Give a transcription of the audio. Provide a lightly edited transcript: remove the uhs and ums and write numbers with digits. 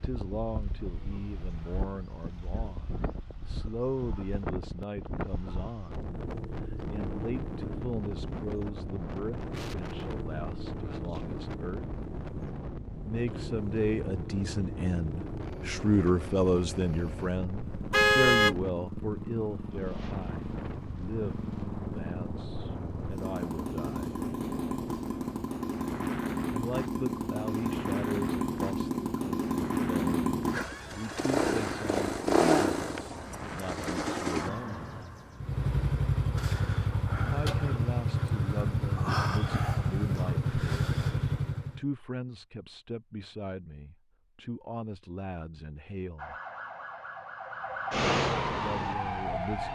'Tis long till eve and morn are gone, slow the endless night comes on, and late to fullness grows the birth that shall last as long as earth. Make some day a decent end, shrewder fellows than your friend. Fare you well, for ill fare I. Live, lads, and I will die. Like the cloudy shadows across the Two friends kept step beside me, two honest lads and hale.